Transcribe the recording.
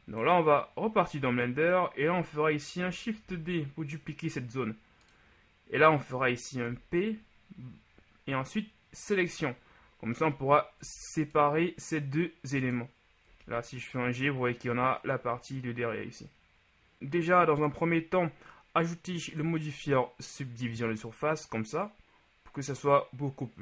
Donc là, on va repartir dans Blender et là, on fera ici un Shift D pour dupliquer cette zone. Et là, on fera ici un P et ensuite sélection. Comme ça, on pourra séparer ces deux éléments. Là, si je fais un G, vous voyez qu'il y en a la partie de derrière ici. Déjà, dans un premier temps, ajoutez le modifier subdivision de surface comme ça pour que ça soit beaucoup plus